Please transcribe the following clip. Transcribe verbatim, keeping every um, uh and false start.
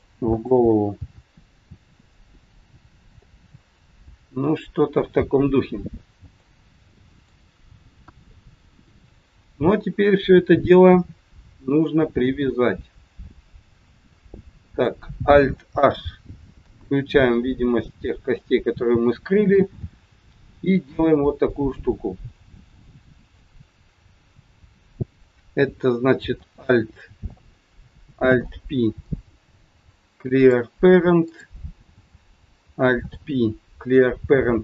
в голову. Ну, что-то в таком духе. Ну, а теперь все это дело нужно привязать. Так, Alt-H. Включаем видимость тех костей, которые мы скрыли. И делаем вот такую штуку. Это значит Alt, Alt-P, Clear Parent, Alt-P, Clear Parent